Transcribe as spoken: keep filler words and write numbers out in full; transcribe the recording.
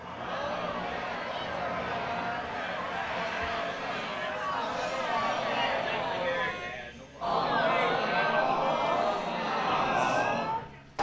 (no speech)